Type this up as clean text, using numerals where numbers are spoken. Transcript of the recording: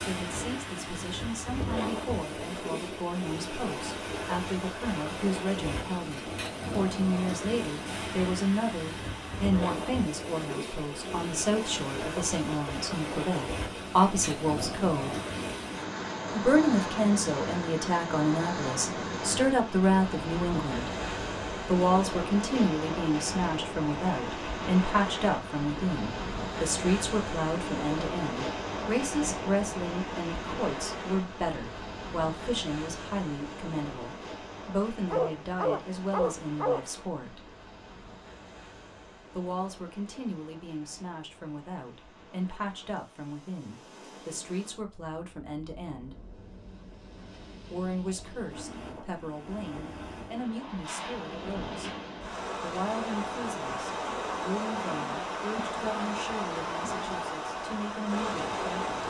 It had seized this position sometime before and called it Gorham's Post, after the colonel whose regiment held it. 14 years later, there was another and more famous Gorham's Post on the south shore of the St. Lawrence in Quebec, opposite Wolfe's Cove. The burning of Canso and the attack on Annapolis stirred up the wrath of New England. The walls were continually being smashed from without and patched up from within. The streets were plowed from end to end. Races, wrestling, and courts were better, while fishing was highly commendable, both in the way of diet as well as in the way of sport. The walls were continually being smashed from without and patched up from within. The streets were plowed from end to end. Warren was cursed, Pepperell blamed, and a mutinous spirit arose. The wild enthusiasts, William Brown, urged Governor Shirley of Massachusetts to make an immediate effort.